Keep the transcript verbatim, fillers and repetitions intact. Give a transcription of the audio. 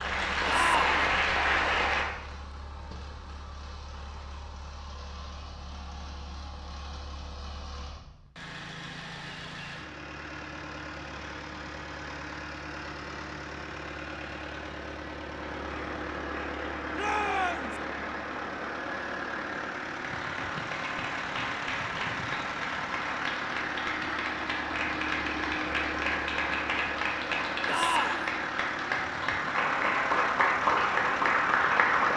(no speech)